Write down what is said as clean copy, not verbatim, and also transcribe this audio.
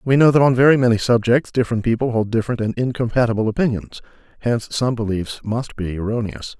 We know that on very many subjects, different people hold different and incompatible opinions. Hence, some beliefs must be erroneous.